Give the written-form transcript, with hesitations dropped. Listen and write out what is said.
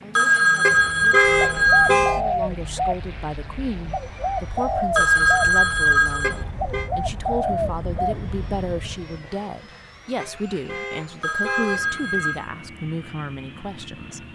No longer scolded by the queen, the poor princess was dreadfully lonely, and she told her father that it would be better if she were dead. "Yes, we do," answered the cook, who was too busy to ask the newcomer many questions.